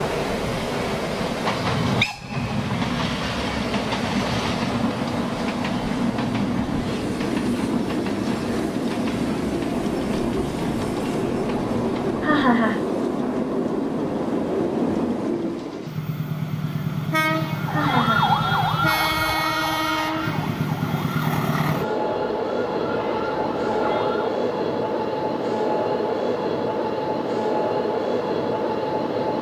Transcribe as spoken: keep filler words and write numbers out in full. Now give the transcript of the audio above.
Hahaha.